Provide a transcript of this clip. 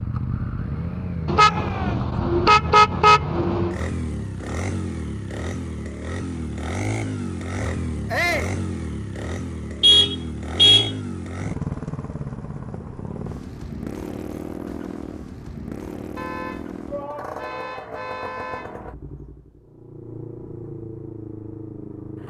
(no speech)